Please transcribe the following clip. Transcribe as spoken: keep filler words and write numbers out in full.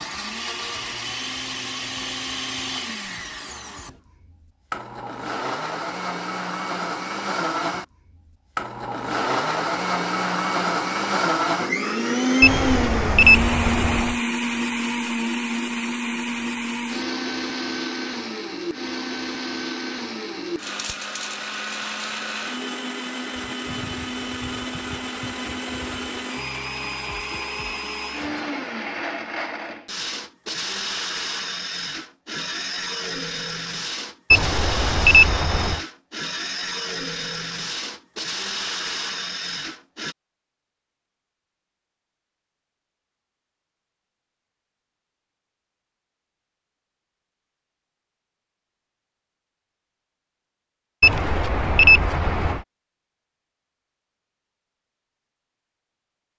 (no speech)